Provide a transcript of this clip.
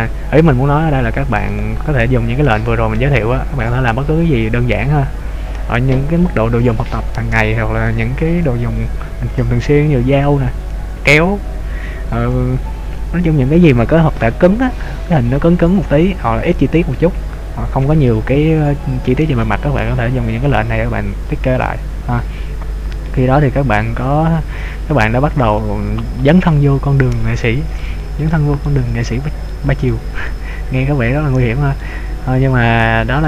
ý mình muốn nói ở đây là các bạn có thể dùng những cái lệnh vừa rồi mình giới thiệu á, các bạn có thể làm bất cứ cái gì đơn giản ha, ở những cái mức độ đồ dùng học tập hàng ngày, hoặc là những cái đồ dùng mình dùng thường xuyên như dao nè, kéo, nói chung những cái gì mà có hợp tạ cứng á, cái hình nó cứng một tí hoặc là ít chi tiết một chút, không có nhiều cái chi tiết trên bề mặt, các bạn có thể dùng những cái lệnh này các bạn thiết kế lại ha. Khi đó thì các bạn đã bắt đầu dấn thân vô con đường nghệ sĩ ba chiều nghe có vẻ rất là nguy hiểm ha, nhưng mà đó là